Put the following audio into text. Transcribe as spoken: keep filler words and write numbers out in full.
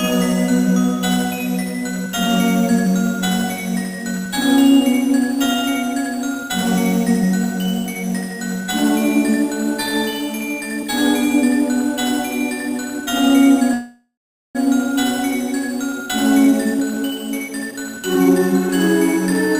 (no speech)